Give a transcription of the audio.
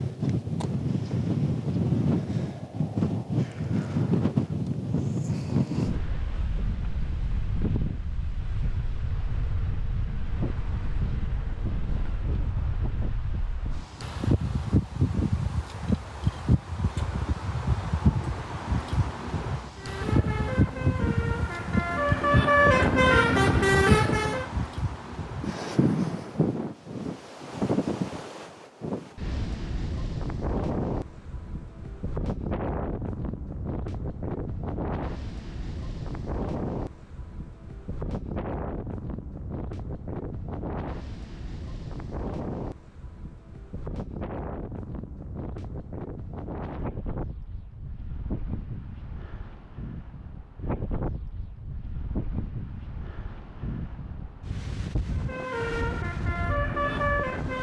(no speech)